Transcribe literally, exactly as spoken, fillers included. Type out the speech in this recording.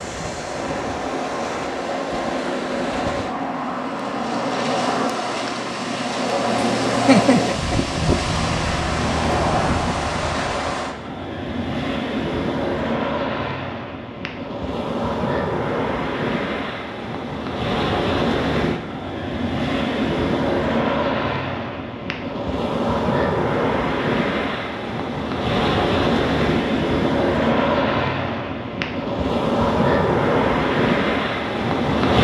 (no speech)